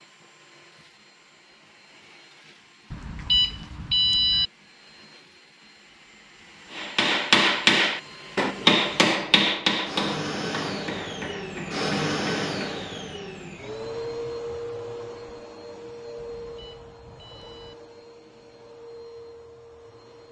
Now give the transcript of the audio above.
(no speech)